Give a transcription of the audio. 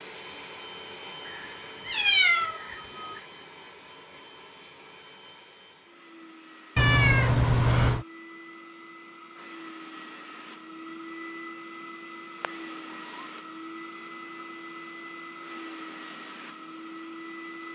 (no speech)